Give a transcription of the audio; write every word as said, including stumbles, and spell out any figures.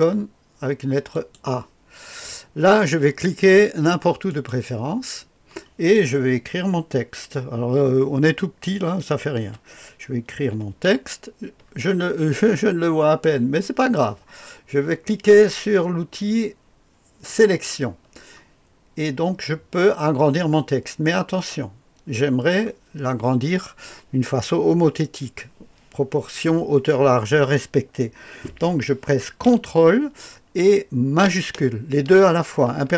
icône avec une lettre A. Là, je vais cliquer n'importe où de préférence et je vais écrire mon texte. Alors, euh, on est tout petit, là, ça fait rien. Je vais écrire mon texte. Je ne, je, je ne le vois à peine, mais c'est pas grave. Je vais cliquer sur l'outil sélection. Et donc, je peux agrandir mon texte. Mais attention, j'aimerais l'agrandir d'une façon homothétique. Proportion hauteur-largeur respectée. Donc, je presse contrôle et majuscule, les deux à la fois.